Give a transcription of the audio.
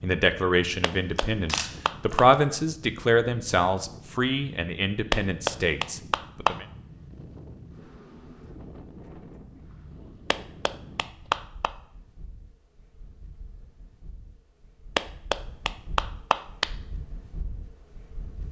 In the Declaration of Independence, the provinces declare themselves free and independent states.